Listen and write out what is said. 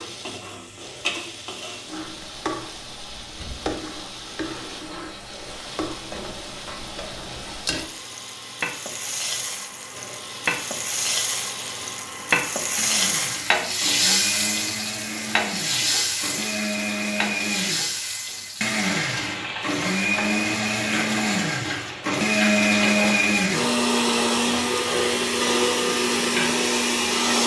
(no speech)